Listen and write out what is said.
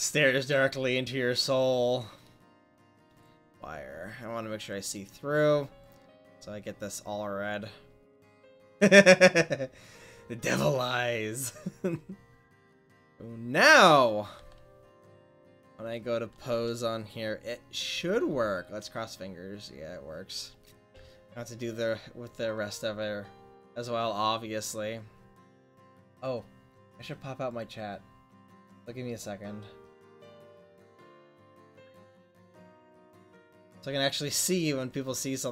Stares directly into your soul. Wire. I want to make sure I see through. So I get this all red. The devil lies. Now, when I go to pose on here, it should work. Let's cross fingers. Yeah, it works. I have to do with the rest of it as well, obviously. Oh, I should pop out my chat. So give me a second. So I can actually see when people see something.